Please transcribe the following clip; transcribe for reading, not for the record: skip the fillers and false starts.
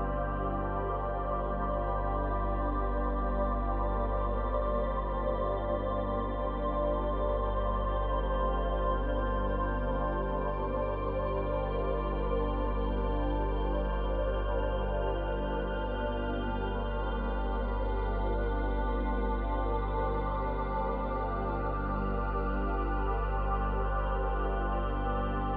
(no speech)